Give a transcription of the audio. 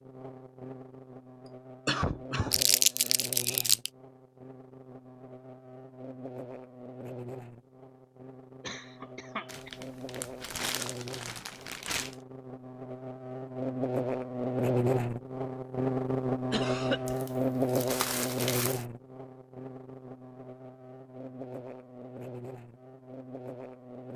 (no speech)